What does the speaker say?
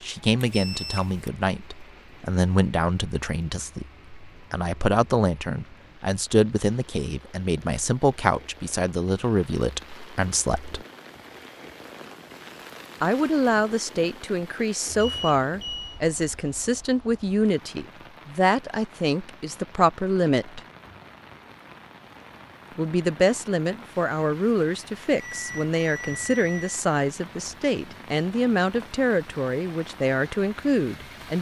She came again to tell me good night, and then went down to the train to sleep. And I put out the lantern, and stood within the cave, and made my simple couch beside the little rivulet, and slept. I would allow the state to increase so far as is consistent with unity. That, I think, is the proper limit. Will be the best limit for our rulers to fix when they are considering the size of the state and the amount of territory which they are to include, and